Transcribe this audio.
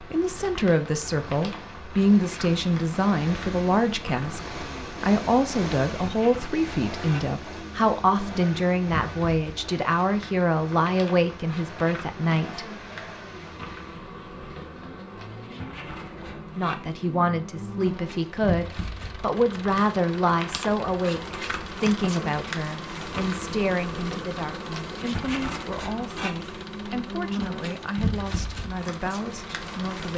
In the centre of this circle, being the station designed for the large cask, I also dug a hole 3 feet in depth. How often during that voyage did our hero lie awake in his berth at night? Not that he wanted to sleep if he could, but would rather lie so awake, thinking about her and staring into the darkness. Implements were all safe, and fortunately I had lost neither ballast nor provisions.